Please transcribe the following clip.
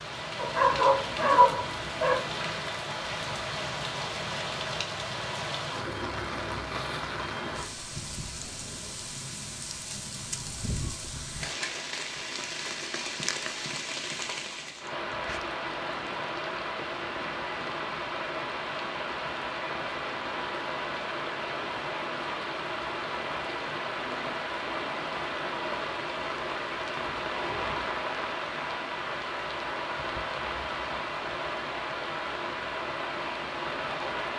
(no speech)